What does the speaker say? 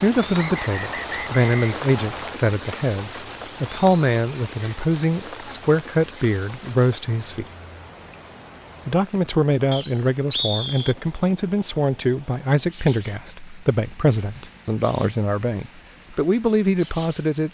Near the foot of the table, Van Emmon's agent sat at the head. A tall man with an imposing, square-cut beard rose to his feet. The documents were made out in regular form, and the complaints had been sworn to by Isaac Pendergast, the bank president. $1,000 in our bank. But we believe he deposited it